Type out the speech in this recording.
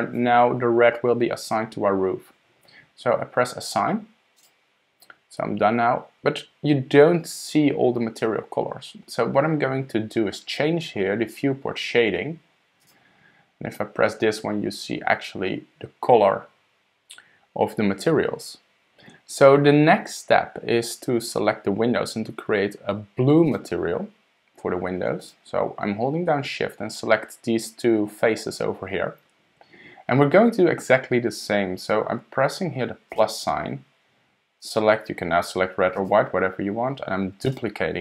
Now the red will be assigned to our roof. So I press assign. So I'm done now, but you don't see all the material colors. So what I'm going to do is change here the viewport shading. And if I press this one, you see actually the color of the materials. So the next step is to select the windows and to create a blue material for the windows. So I'm holding down Shift and select these two faces over here. And we're going to do exactly the same. So I'm pressing here the plus sign. Select, you can now select red or white, whatever you want, and I'm duplicating